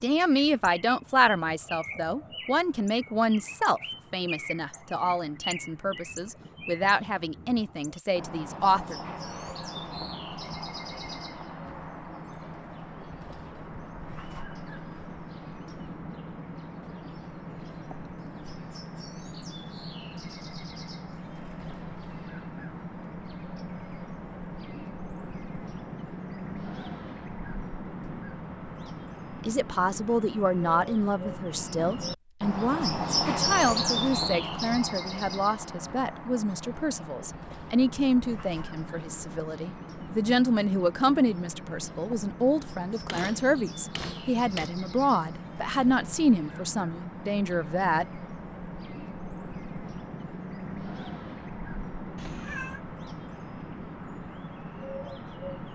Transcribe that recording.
Damn me if I don't flatter myself, though. One can make oneself famous enough to all intents and purposes without having anything to say to these authors. Is it possible that you are not in love with her still? And why? The child for whose sake Clarence Hervey had lost his bet was Mr. Percival's, and he came to thank him for his civility. The gentleman who accompanied Mr. Percival was an old friend of Clarence Hervey's. He had met him abroad, but had not seen him for some years. Danger of that.